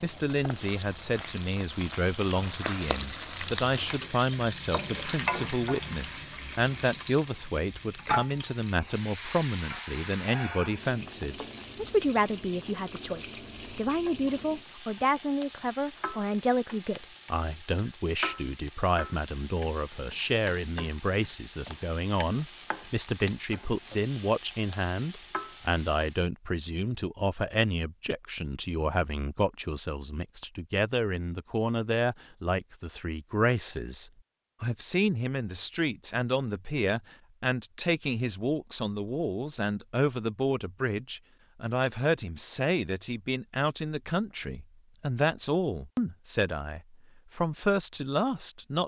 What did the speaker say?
Mr. Lindsay had said to me as we drove along to the inn that I should find myself the principal witness, and that Gilverthwaite would come into the matter more prominently than anybody fancied. Which would you rather be if you had the choice? Divinely beautiful, or dazzlingly clever, or angelically good? I don't wish to deprive Madame Dor of her share in the embraces that are going on, Mr. Bintrey puts in, watch in hand, and I don't presume to offer any objection to your having got yourselves mixed together in the corner there, like the three Graces. I've seen him in the streets and on the pier, and taking his walks on the walls and over the border bridge, and I've heard him say that he'd been out in the country. And that's all, said I. From first to last, not